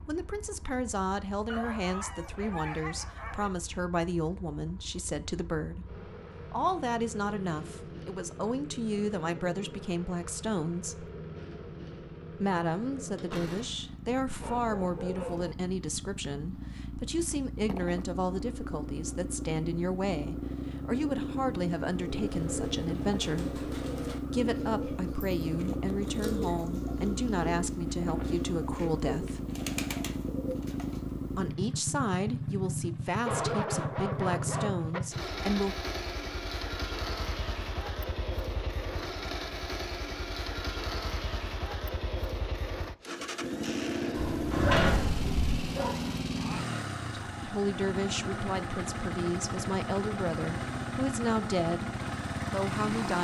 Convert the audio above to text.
When the Princess Parizade held in her hands the 3 wonders promised her by the old woman, she said to the bird, "All that is not enough. It was owing to you that my brothers became black stones." "Madam," said the dervish, "they are far more beautiful than any description, but you seem ignorant of all the difficulties that stand in your way, or you would hardly have undertaken such an adventure. Give it up, I pray you, and return home, and do not ask me to help you to a cruel death. On each side you will see vast heaps of big black stones, and will Holy Dervish, replied Prince Perviz, was my elder brother, who is now dead, though how he died